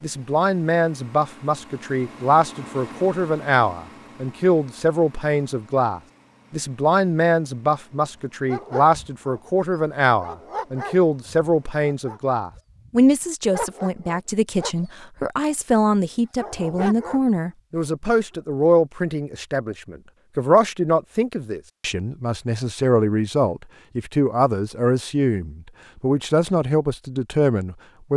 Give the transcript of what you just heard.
This blind man's buff musketry lasted for a quarter of an hour and killed several panes of glass. This blind man's buff musketry lasted for a quarter of an hour and killed several panes of glass. When Mrs. Joseph went back to the kitchen, her eyes fell on the heaped-up table in the corner. There was a post at the Royal Printing Establishment. Gavroche did not think of this. Must necessarily result if two others are assumed, but which does not help us to determine